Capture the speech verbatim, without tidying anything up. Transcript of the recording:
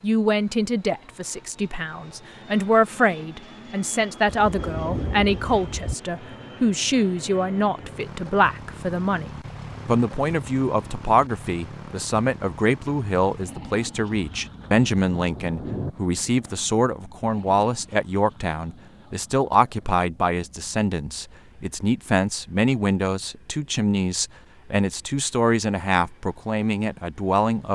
You went into debt for sixty pounds, and were afraid, and sent that other girl, Annie Colchester, whose shoes you are not fit to black, for the money. From the point of view of topography, the summit of Great Blue Hill is the place to reach. Benjamin Lincoln, who received the sword of Cornwallis at Yorktown, is still occupied by his descendants. Its neat fence, many windows, two chimneys, and its two stories and a half proclaiming it a dwelling of